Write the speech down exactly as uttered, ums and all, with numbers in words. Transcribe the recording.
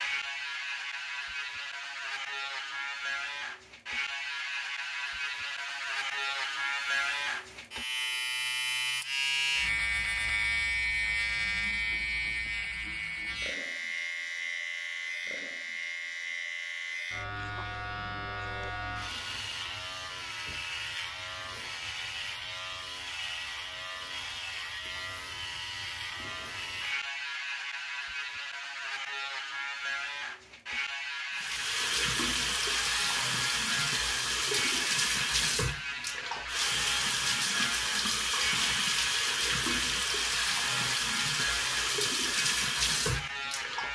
(no speech)